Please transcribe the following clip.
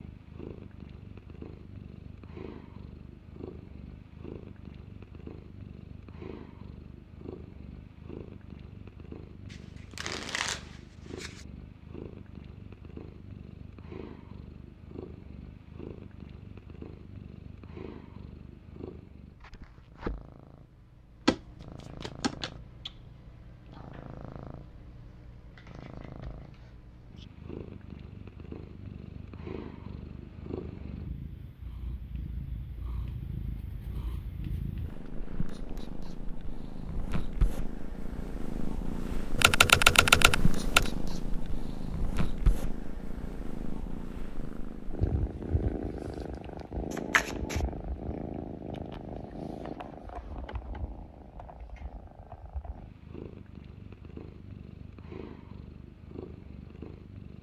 (no speech)